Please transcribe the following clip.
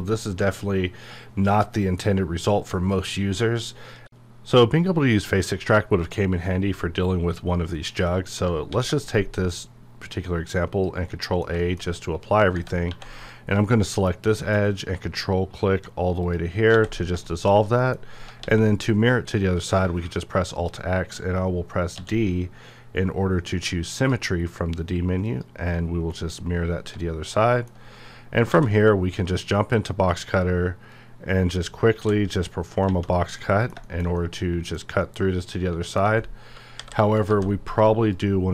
This is definitely not the intended result for most users. So being able to use face extract would have came in handy for dealing with one of these jugs. So let's just take this particular example and Control A just to apply everything. And I'm going to select this edge and Control click all the way to here to just dissolve that. And then to mirror it to the other side, we could just press Alt X, and I will press D in order to choose symmetry from the D menu, and we will just mirror that to the other side. And from here we can just jump into Box Cutter and just quickly just perform a box cut in order to just cut through this to the other side. However, we probably do want